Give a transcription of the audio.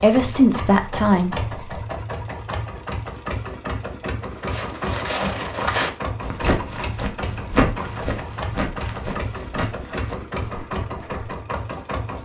Ever since that time,